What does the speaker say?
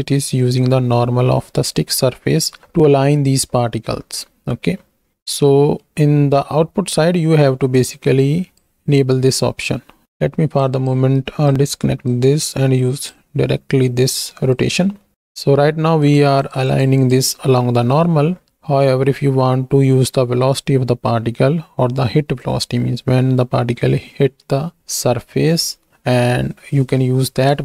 it is using the normal of the stick surface to align these particles. Okay, so in the output side you have to basically enable this option. Let me for the moment disconnect this and use directly this rotation. So right now we are aligning this along the normal. However, if you want to use the velocity of the particle, or the hit velocity, means when the particle hit the surface, and you can use that